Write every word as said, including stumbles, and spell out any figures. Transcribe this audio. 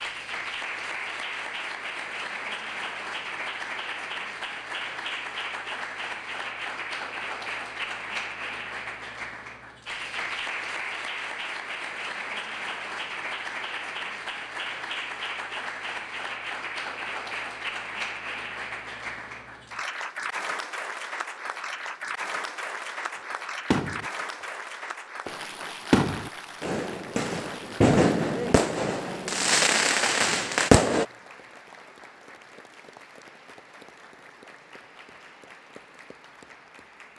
(no speech)